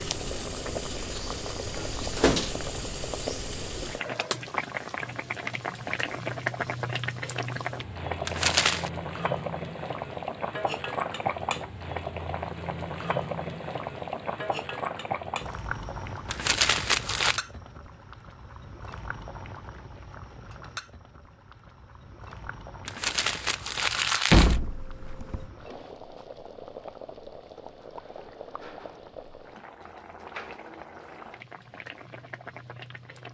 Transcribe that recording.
(no speech)